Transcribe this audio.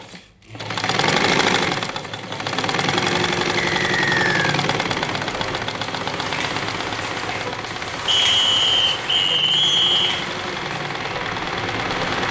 (no speech)